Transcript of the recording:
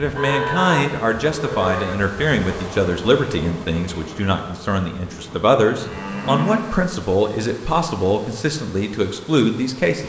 If mankind are justified in interfering with each other's liberty in things which do not concern the interest of others, on what principle is it possible consistently to exclude these cases?